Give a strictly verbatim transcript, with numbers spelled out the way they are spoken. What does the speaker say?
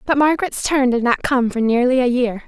But Margaret's turn did not come for nearly a year.